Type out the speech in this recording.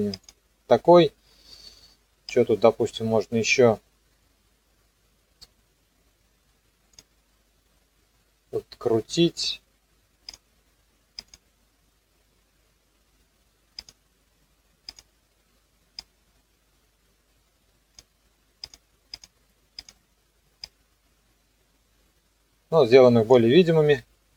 такой. Что тут, допустим, можно еще? Подкрутить. Ну, сделаем их более видимыми.